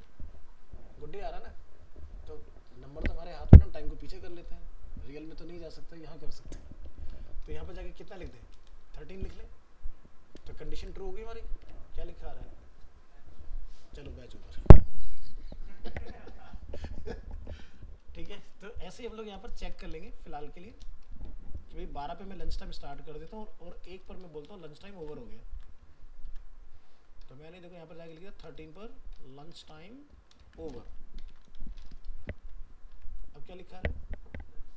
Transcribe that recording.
Good day आ रहा ना, तो नंबर तो हमारे हाथ में ना, टाइम को पीछे कर लेते हैं, रियल में तो नहीं जा सकते, यहाँ कर सकते हैं। तो यहाँ पर जाके कितना लिख दें, 13 लिख लें, तो कंडीशन ट्रू होगी हमारी। क्या लिखा आ रहा है, चलो बैच ऊपर ठीक है। तो ऐसे ही हम लोग यहाँ पर चेक कर लेंगे फिलहाल के लिए कि भाई 12 पे मैं लंच टाइम स्टार्ट कर देता हूँ और 1 पर मैं बोलता हूँ लंच टाइम ओवर हो गया। तो मैंने देखो यहाँ पर जाके लिख दिया 13 पर लंच टाइम ओवर। अब क्या लिखा है,